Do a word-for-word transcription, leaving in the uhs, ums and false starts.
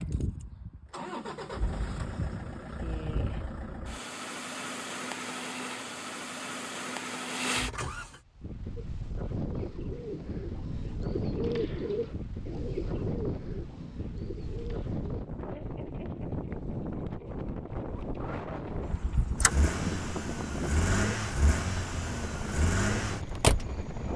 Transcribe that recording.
(no speech)